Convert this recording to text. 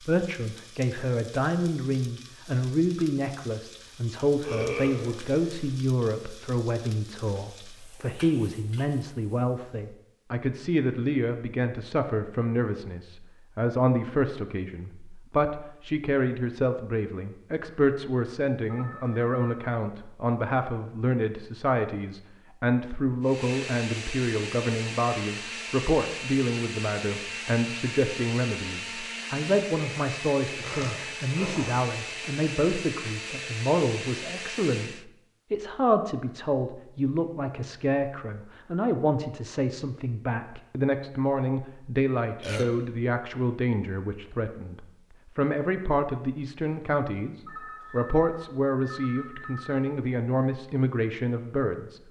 Bertram gave her a diamond ring and a ruby necklace and told her they would go to Europe for a wedding tour, for he was immensely wealthy. I could see that Leah began to suffer from nervousness, as on the first occasion, but she carried herself bravely. Experts were sending, on their own account, on behalf of learned societies, and through local and imperial governing bodies, reports dealing with the matter and suggesting remedies. I read one of my stories to Tim and Mrs. Allen, and they both agreed that the moral was excellent. It's hard to be told you look like a scarecrow, and I wanted to say something back. The next morning, daylight showed the actual danger which threatened. From every part of the eastern counties, reports were received concerning the enormous immigration of birds.